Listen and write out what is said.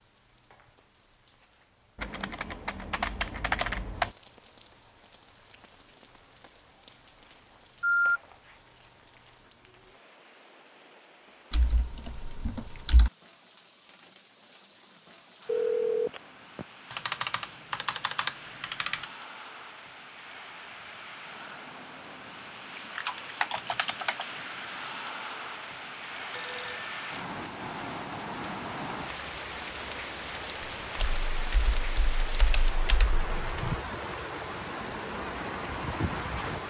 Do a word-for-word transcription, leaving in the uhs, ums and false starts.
(no speech)